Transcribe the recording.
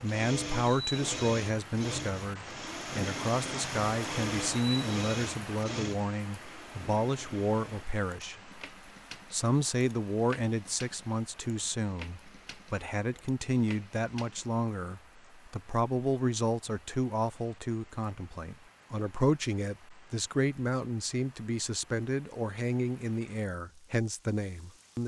Man's power to destroy has been discovered, and across the sky can be seen in letters of blood the warning, abolish war or perish. Some say the war ended 6 months too soon, but had it continued that much longer, the probable results are too awful to contemplate. On approaching it, this great mountain seemed to be suspended or hanging in the air, hence the name.